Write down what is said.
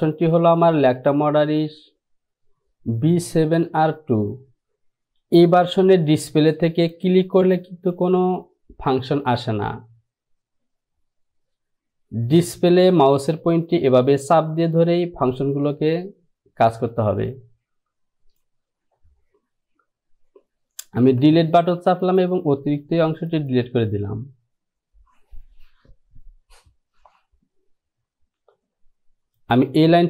অপশনটি হলো আমার ল্যাকটা মডারিস B7R2। এই ভার্সনের ডিসপ্লে থেকে ক্লিক করলে কিন্তু কোনো ফাংশন আসে না। ডিসপ্লে মাউসের পয়েন্টটি এভাবে চাপ দিয়ে ধরেই ফাংশনগুলোকে কাজ করতে হবে। আমি ডিলিট বাটন চাপলাম এবং অতিরিক্ত অংশটি ডিলিট করে দিলাম। আমি এই লাইন